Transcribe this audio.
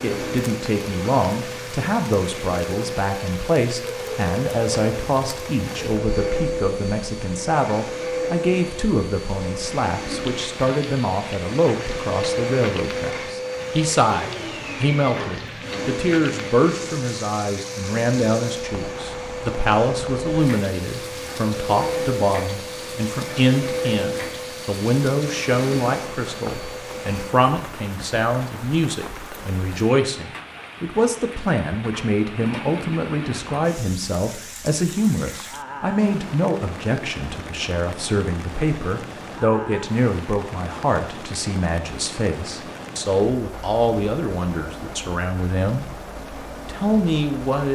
It didn't take me long to have those bridles back in place, and as I tossed each over the peak of the Mexican saddle, I gave 2 of the ponies slaps which started them off at a lope across the railroad tracks. He sighed. He melted. The tears burst from his eyes and ran down his cheeks. The palace was illuminated from top to bottom and from end to end. The windows shone like crystal, and from it came sounds of music and rejoicing. It was the plan which made him ultimately describe himself as a humorist. I made no objection to the sheriff serving the paper, though it nearly broke my heart to see Madge's face. So, with all the other wonders that surrounded him, tell me what